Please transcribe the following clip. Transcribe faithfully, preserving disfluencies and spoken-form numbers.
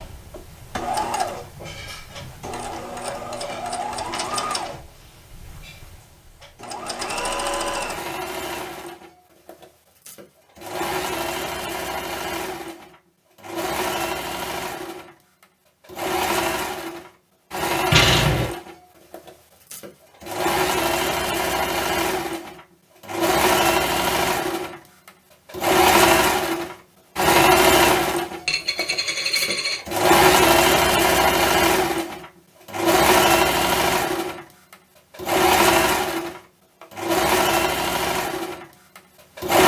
(no speech)